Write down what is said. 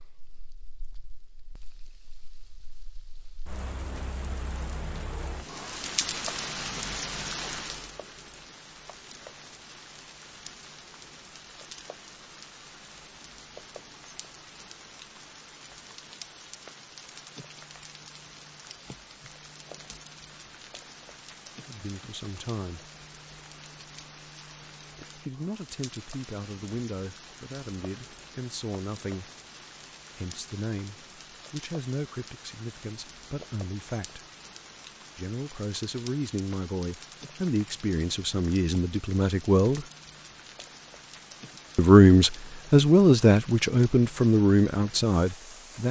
Been for some time. He did not attempt to peep out of the window, but Adam did, and saw nothing. Hence the name, which has no cryptic significance, but only fact. General process of reasoning, my boy, and the experience of some years in the diplomatic world. Of rooms, as well as that which opened from the room outside,